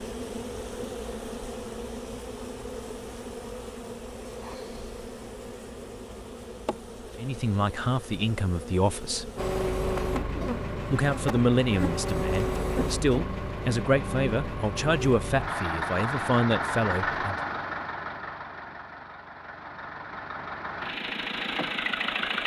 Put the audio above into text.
Anything like half the income of the office. Look out for the millennium, Mr. Man. Still, as a great favour, I'll charge you a fat fee if I ever find that fellow.